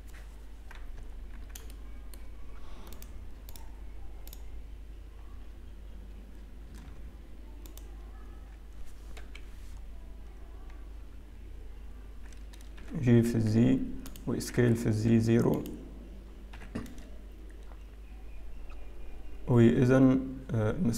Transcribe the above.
جي في الزي وإسكيل في الزي 0. وإذن